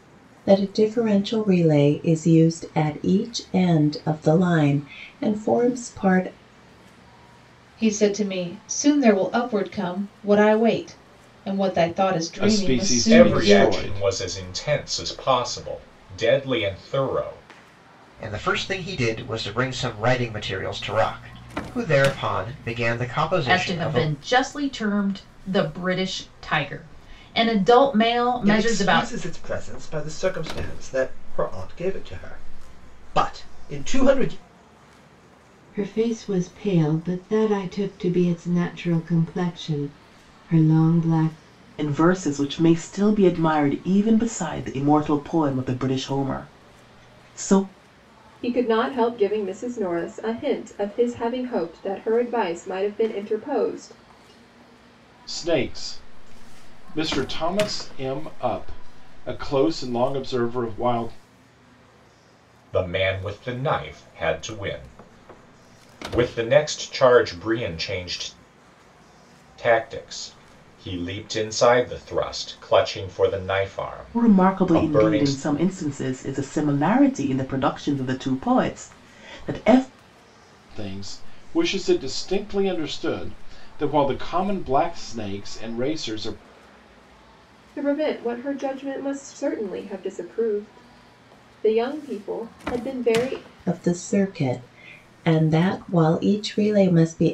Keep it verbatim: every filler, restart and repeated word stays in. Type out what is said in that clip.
that a differential relay is used at each end of the line and forms part. He said to me, Soon there will upward come what I wait, and what thy thought is dreaming must soon be Every action was as intense as possible, deadly and thorough. And the first thing he did was to bring some writing materials to Rock, who thereupon began the composition Has to have of been a... justly termed the British tiger. An adult male measures it about... It excuses its presence by the circumstance that her aunt gave it to her. But in two hundred... Her face was pale, but that I took to be its natural complexion. Her long black... In verses which may still be admired even beside the immortal poem of the British Homer. So... He could not help giving Missus Norris a hint of his having hoped that her advice might have been interposed. Snakes. Mister Thomas M. Up, a close and long observer of wild... The man with the knife had to win. With the next charge, Brian changed tactics. He leaped inside the thrust, clutching for the knife arm. Remarkably indeed burning... in some instances is a similarity in the productions of the two poets, that F. Things wishes it distinctly understood that while the common black snakes and racers are to prevent what her judgment must certainly have disapproved, the young people had been very of the circuit, and that while each relay must be